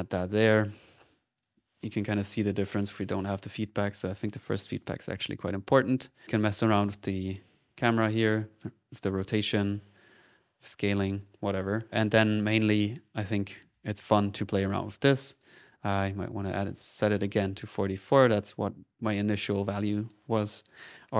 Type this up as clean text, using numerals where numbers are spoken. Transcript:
that there. You can kind of see the difference if we don't have the feedback. So I think the first feedback is actually quite important. You can mess around with the camera here, with the rotation, scaling, whatever. And then mainly, I think it's fun to play around with this. I might want to set it again to 44. That's what my initial value was.